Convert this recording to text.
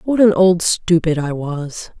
What an old stupid I was.